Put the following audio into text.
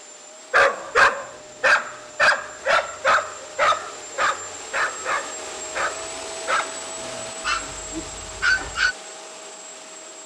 (no speech)